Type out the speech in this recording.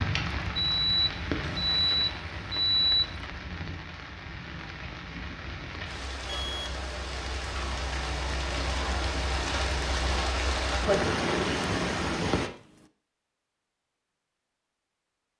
(no speech)